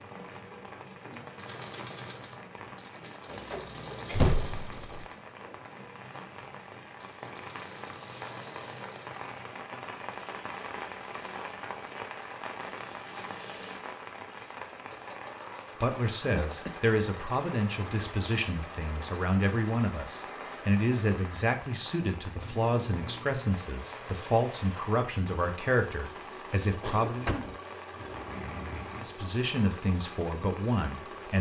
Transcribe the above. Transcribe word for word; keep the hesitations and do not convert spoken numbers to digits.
Butler says there is a providential disposition of things around every one of us, and it is as exactly suited to the flaws and excrescences, the faults and corruptions of our character, as if probably disposition of things for but one, and